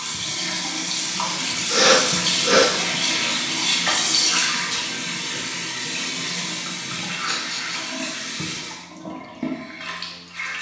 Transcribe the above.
(no speech)